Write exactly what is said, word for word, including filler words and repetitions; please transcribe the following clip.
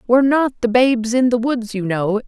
We're not the babes in the woods, you know.